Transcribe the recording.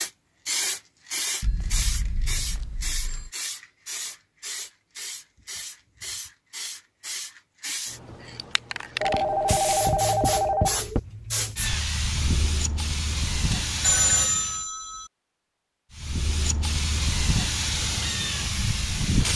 (no speech)